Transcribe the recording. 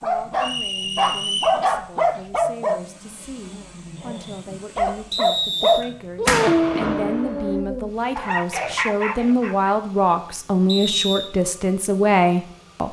fog and rain made it impossible for the sailors to see until they were in the teeth of the breakers, and then the beam of the lighthouse showed them the wild rocks only a short distance away.